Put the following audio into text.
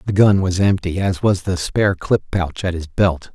The gun was empty, as was the spare clip pouch at his belt.